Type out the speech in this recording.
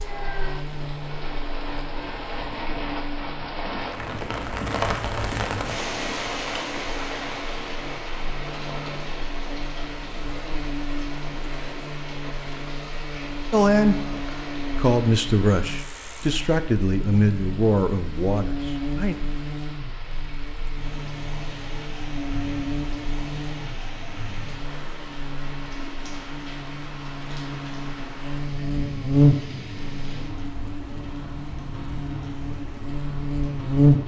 "Joanne," called Mr. Rush, distractedly amid the roar of waters. "I..."